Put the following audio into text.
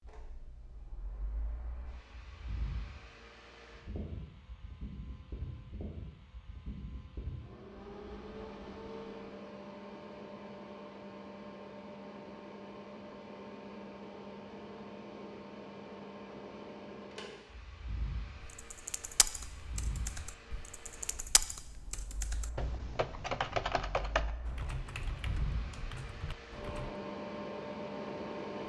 (no speech)